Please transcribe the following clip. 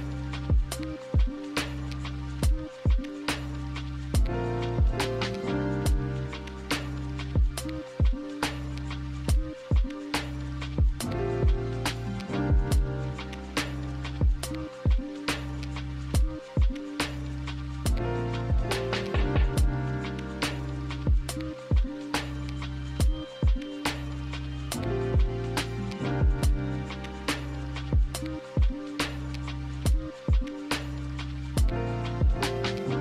(no speech)